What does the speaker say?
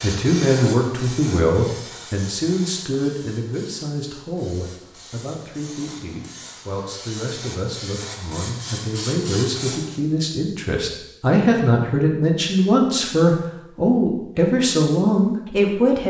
The two men worked with a will, and soon stood in a good-sized hole, about 3 feet deep, whilst the rest of us looked on at their labours with the keenest interest. "I have not heard it mentioned once for, ever so long." It would